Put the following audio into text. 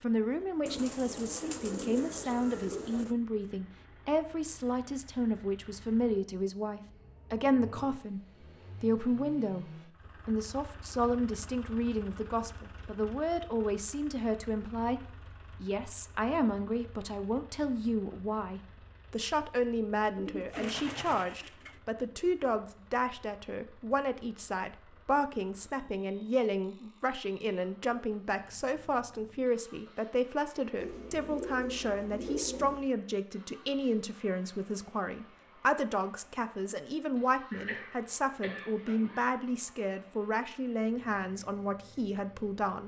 From the room in which Nicholas was sleeping came the sound of his even breathing, every slightest tone of which was familiar to his wife. Again the coffin, the open window, and the soft, solemn, distinct reading of the Gospel. But the word always seemed to her to imply, "Yes, I am hungry, but I won't tell you why." The shot only maddened her, and she charged, but the two dogs dashed at her, one at each side, barking, snapping and yelling, rushing in and jumping back so fast and furiously that they flustered her. Several times shown that he strongly objected to any interference with his quarry. Other dogs, Kaffirs, and even white men had suffered or been badly scared for rashly laying hands on what he had pulled down.